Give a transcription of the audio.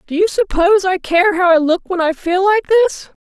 Do you suppose I care how I look when I feel like this?